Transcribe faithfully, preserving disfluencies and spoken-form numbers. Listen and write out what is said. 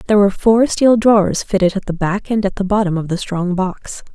There were four steel drawers fitted at the back and at the bottom of the strong box.